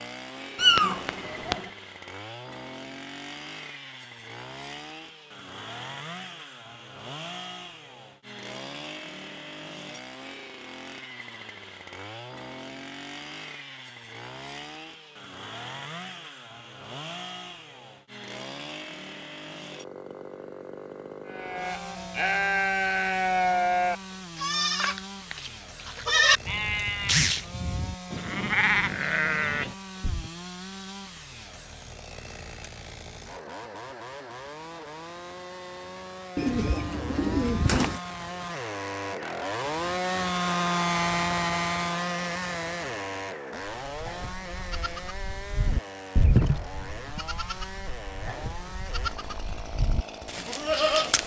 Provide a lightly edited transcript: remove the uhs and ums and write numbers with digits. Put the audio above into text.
(no speech)